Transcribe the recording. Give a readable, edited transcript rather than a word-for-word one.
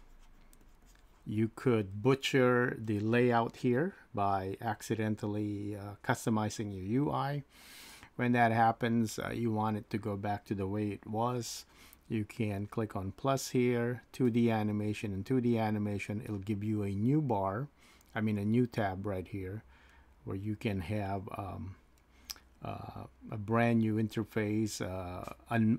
You could butcher the layout here by accidentally customizing your UI. When that happens, you want it to go back to the way it was. You can click on plus here, 2D animation, and 2D animation. It'll give you a new bar, a new tab right here, where you can have a brand new interface,